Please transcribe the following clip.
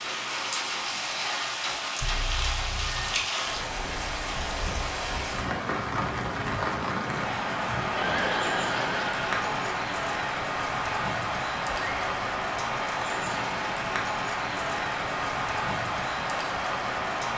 (no speech)